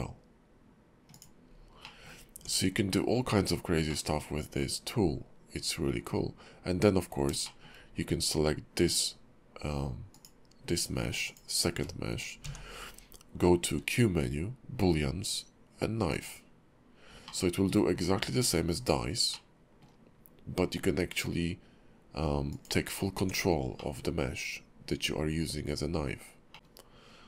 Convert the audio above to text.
So you can do all kinds of crazy stuff with this tool. It's really cool. And then of course you can select this this mesh, second mesh, go to Q menu, booleans, and knife. So it will do exactly the same as dice, but you can actually take full control of the mesh that you are using as a knife.